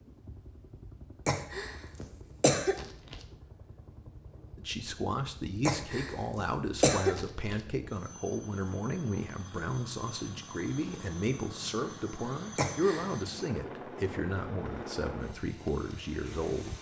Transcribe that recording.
She squashed the yeast cake all out as flat as a pancake on a cold winter morning. We have brown sausage gravy and maple syrup to pour on it. You're allowed to sing it if you're not more than 7 3/4 years old.